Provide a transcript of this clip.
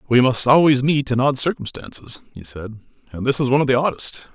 "We must always meet in odd circumstances," he said, "and this is one of the oddest.